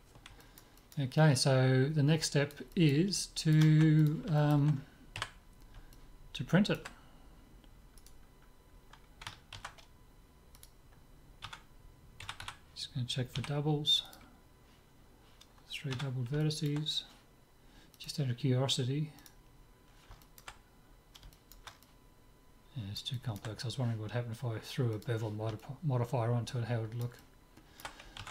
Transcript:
Okay, so the next step is to print it. Just going to check for doubles, 3 doubled vertices, just out of curiosity. Yeah, it's too complex. I was wondering what happened if I threw a bevel modifier onto it, how it would look.